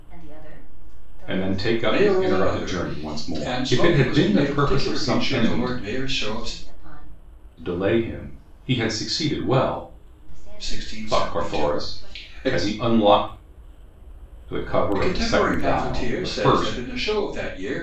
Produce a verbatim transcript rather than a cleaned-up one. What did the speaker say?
and then take up his interrupted journey once more. If it had been the purpose of some enemy to delay him, he had succeeded well, thought Carthoris, as he unlocked the cover of the second dial. The first,